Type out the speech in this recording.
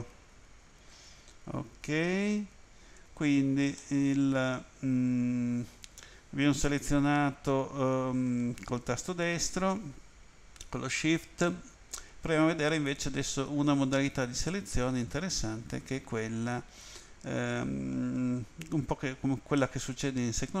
Ok, quindi abbiamo selezionato col tasto destro, con lo shift. Proviamo a vedere invece adesso una modalità di selezione interessante, che è quella un po' come quella che succede in Second